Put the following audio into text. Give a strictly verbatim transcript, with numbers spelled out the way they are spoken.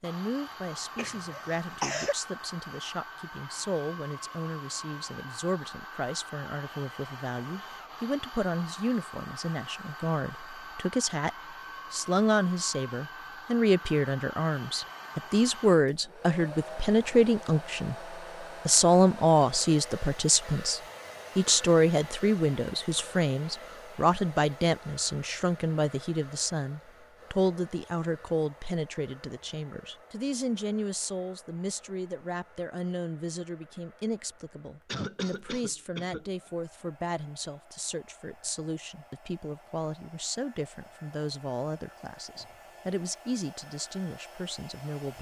Then, moved by a species of gratitude which slips into the shopkeeping soul when its owner receives an exorbitant price for an article of little value, he went to put on his uniform as a National Guard, took his hat, slung on his saber, and reappeared under arms. At these words, uttered with penetrating unction, a solemn awe seized the participants. Each story had three windows whose frames, rotted by dampness and shrunken by the heat of the sun, told that the outer cold penetrated to the chambers. To these ingenuous souls, the mystery that wrapped their unknown visitor became inexplicable, and the priest from that day forth forbade himself to search for its solution. The people of quality were so different from those of all other classes that it was easy to distinguish persons of noble